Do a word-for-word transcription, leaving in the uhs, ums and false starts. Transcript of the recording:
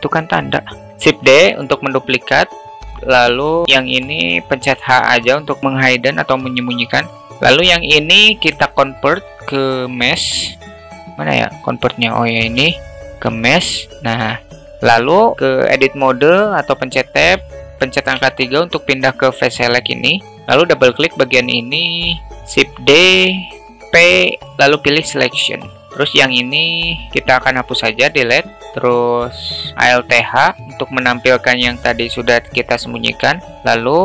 itu kan tanda. Shift D untuk menduplikat, lalu yang ini pencet H aja untuk menghidden atau menyembunyikan. Lalu yang ini kita convert ke mesh. Mana ya convertnya? Oh ya, ini ke mesh. Nah, lalu ke edit mode atau pencet tab, pencet angka tiga untuk pindah ke face select ini. Lalu double klik bagian ini, Shift D, P, lalu pilih selection. Terus yang ini kita akan hapus saja, delete. Terus Alt H untuk menampilkan yang tadi sudah kita sembunyikan. Lalu